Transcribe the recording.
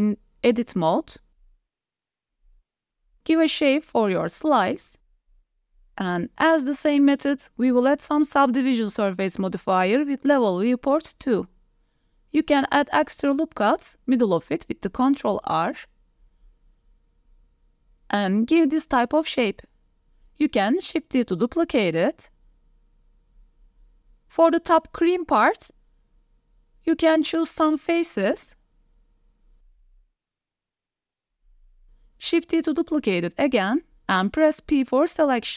In Edit mode, give a shape for your slice. And as the same method, we will add some subdivision surface modifier with level viewport 2. You can add extra loop cuts, middle of it, with the Ctrl R. And give this type of shape. You can Shift D to duplicate it. For the top cream part, you can choose some faces. Shift D to duplicate it again and press P for selection.